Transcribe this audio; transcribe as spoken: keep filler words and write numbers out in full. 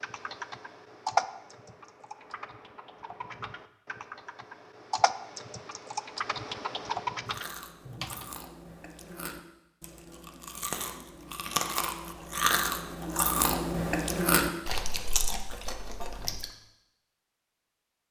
(no speech)